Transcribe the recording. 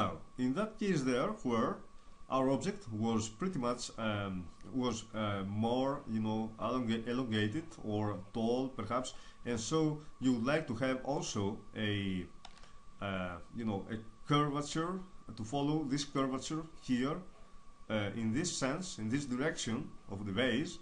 Now, in that case there, where our object was pretty much more, elongated or tall, perhaps, and so you would like to have also a curvature to follow this curvature here in this sense, in this direction of the base.